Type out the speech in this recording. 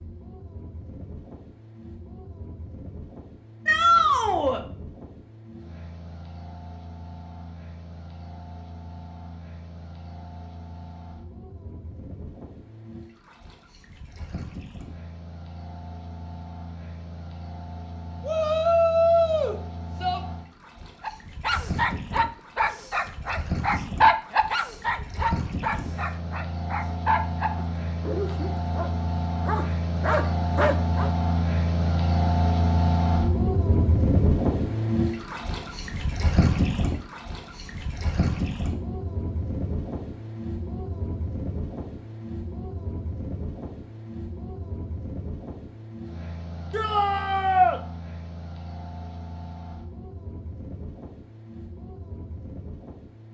No! Woo! So